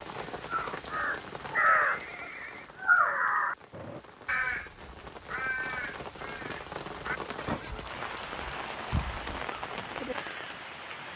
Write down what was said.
(no speech)